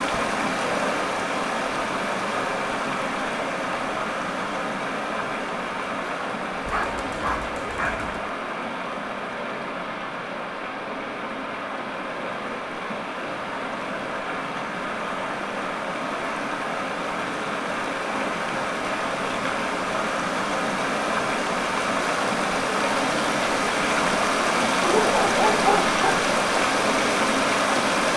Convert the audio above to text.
(no speech)